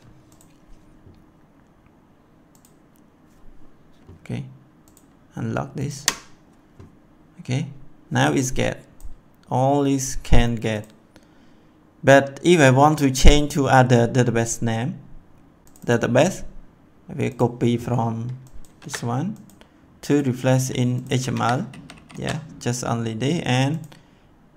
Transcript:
Okay, unlock this. Okay, now it's get all this can get. But if I want to change to other database name, database, I will copy from this one to replace in HTML. Yeah, just only this, and